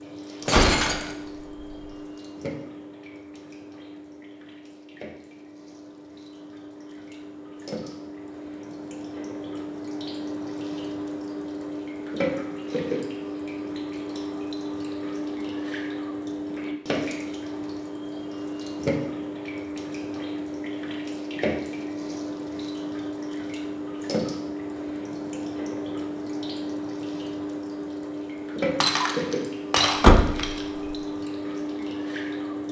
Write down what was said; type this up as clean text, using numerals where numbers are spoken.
(no speech)